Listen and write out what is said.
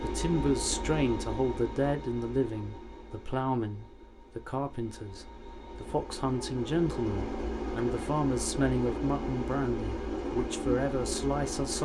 The timbers strain to hold the dead and the living, the ploughmen, the carpenters, the fox-hunting gentlemen, and the farmers smelling of mutton brandy, which forever slice us